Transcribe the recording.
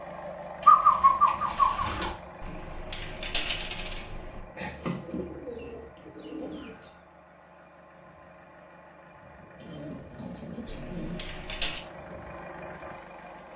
(no speech)